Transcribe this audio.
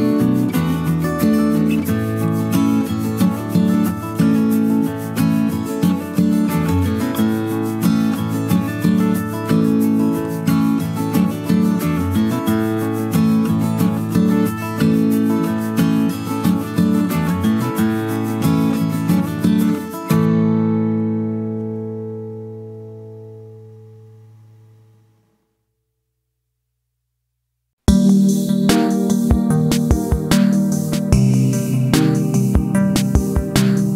(no speech)